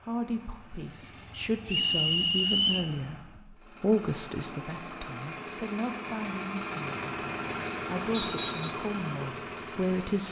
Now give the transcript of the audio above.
Hardy poppies should be sown even earlier. August is the best time. The Love Valley Museum. I brought it from Cornwall, where it is